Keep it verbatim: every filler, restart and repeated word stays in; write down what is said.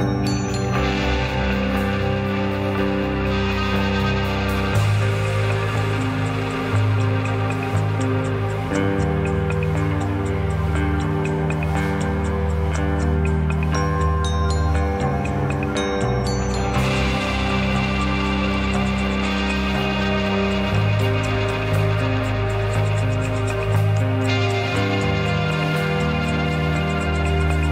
(no speech)